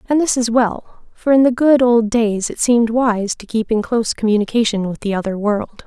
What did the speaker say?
And this is well, for in the good old days it seemed wise to keep in close communication with the other world.